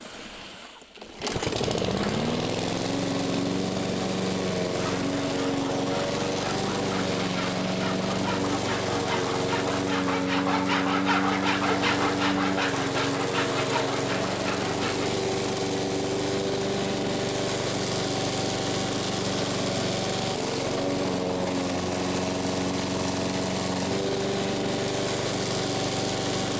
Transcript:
(no speech)